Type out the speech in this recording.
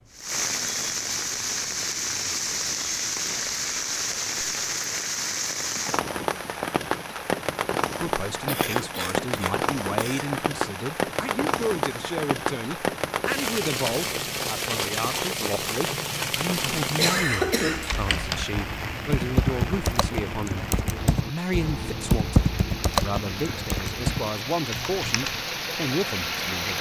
Proposed in the King's Foresters might be weighed and considered. Are you going to the sheriff, Tony? And with a bowl? That's one of the articles, lawfully. I'm called Marion, answered she, closing the door ruthlessly upon him. Marion Fitzwalter. Rather Victor, as Esquire's want of caution came with him to me.